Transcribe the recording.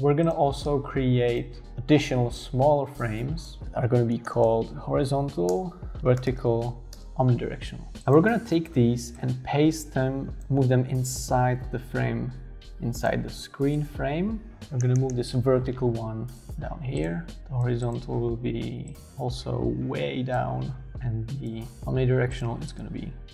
We're going to also create additional smaller frames that are going to be called horizontal, vertical, omnidirectional. And we're going to take these and paste them, move them inside the frame, inside the screen frame. We're going to move this vertical one down here. The horizontal will be also way down, and the omnidirectional is going to be